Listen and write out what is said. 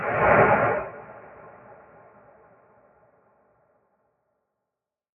(no speech)